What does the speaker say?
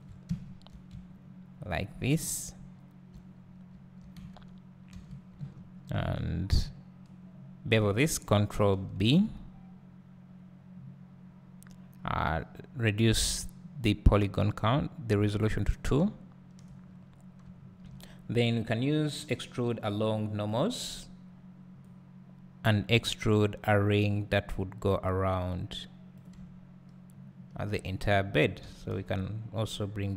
like this, and bevel this, Control B, reduce the polygon count, the resolution to 2. Then you can use extrude along normals and extrude a ring that would go around the entire bed. So we can also bring